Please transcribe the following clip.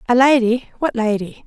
A lady? What lady?